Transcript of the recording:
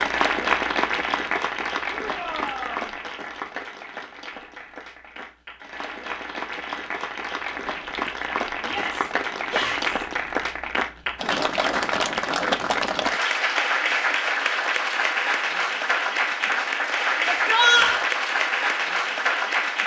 (no speech)